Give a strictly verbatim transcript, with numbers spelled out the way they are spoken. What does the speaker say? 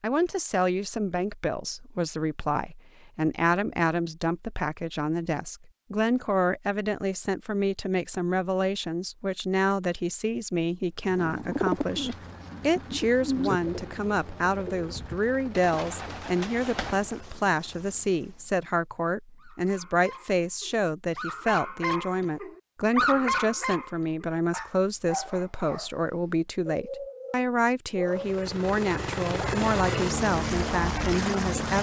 "I want to sell you some bank bills," was the reply, and Adam Adams dumped the package on the desk. "Glencore evidently sent for me to make some revelations which, now that he sees me, he cannot accomplish. It cheers one to come up out of those dreary dells and hear the pleasant plash of the sea," said Harcourt, and his bright face showed that he felt the enjoyment. "Glencore has just sent for me, but I must close this for the post, or it will be too late. I arrived here he was more natural, more like himself, in fact, than he has ever